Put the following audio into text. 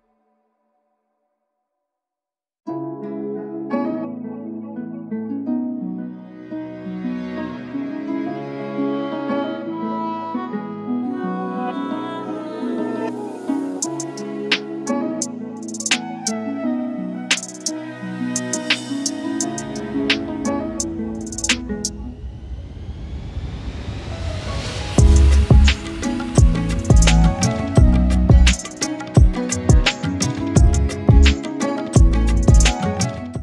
(no speech)